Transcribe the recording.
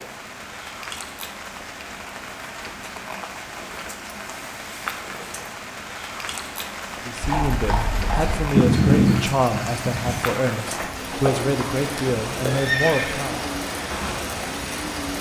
Receiving them had for me as great a charm as they had for Ernest, who has read a great deal and knows more of crime.